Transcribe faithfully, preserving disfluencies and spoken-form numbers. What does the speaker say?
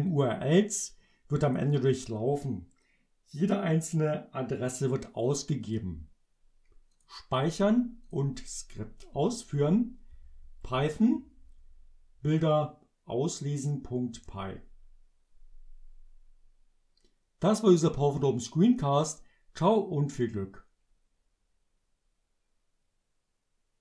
U R Ls wird am Ende durchlaufen. Jede einzelne Adresse wird ausgegeben. Speichern und Skript ausführen. Python Bilder auslesen.py. Das war dieser Power von Open Screencast. Ciao und viel Glück.